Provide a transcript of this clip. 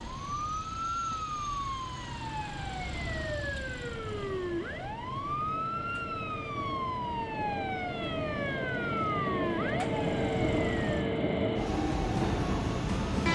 (no speech)